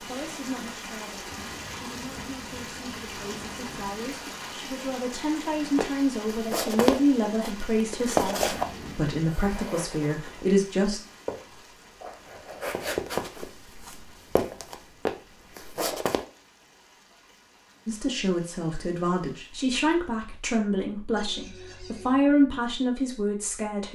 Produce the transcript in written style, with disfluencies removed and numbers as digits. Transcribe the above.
Forest is not much further. She would rather 10,000 times over that her lovely lover had praised herself. But in the practical sphere, it is just to show itself to advantage. She shrank back, trembling, blushing. The fire and passion of his words scared her.